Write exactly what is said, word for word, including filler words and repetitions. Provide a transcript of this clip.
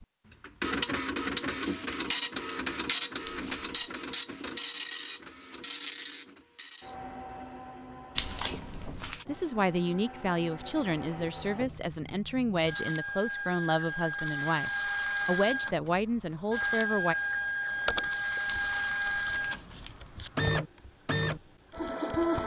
This is why the unique value of children is their service as an entering wedge in the close-grown love of husband and wife. A wedge that widens and holds forever wi-